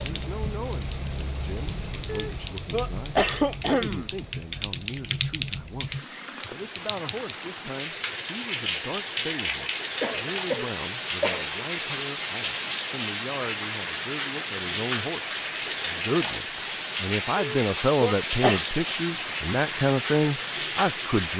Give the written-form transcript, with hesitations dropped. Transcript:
There's no knowing, says Jim. Roach looked inside. I didn't think then how near the truth I was. But it's about a horse this time. He was a dark bay horse, really brown, without white hair at all. From the yard, we had a good look at his own horse. A good look. And if I'd been a fellow that painted pictures and that kind of thing, I could